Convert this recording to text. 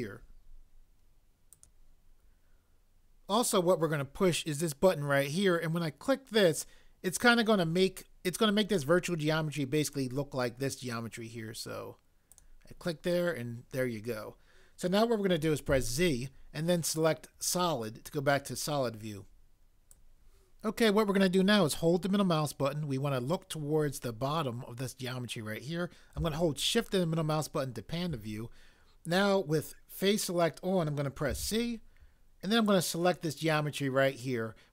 here. Also, what we're going to push is this button right here, and when I click this, it's kind of going to make this virtual geometry basically look like this geometry here. So I click there, and there you go. So now what we're going to do is press Z and then select solid to go back to solid view. Okay, what we're going to do now is hold the middle mouse button. We want to look towards the bottom of this geometry right here. I'm going to hold shift and the middle mouse button to pan the view. Now with face select on, I'm going to press C, and then I'm going to select this geometry right here.